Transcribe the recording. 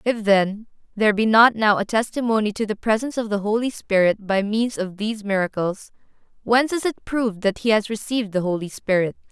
If then there be not now a testimony to the presence of the Holy Spirit by means of these miracles, whence is it proved that he has received the Holy Spirit?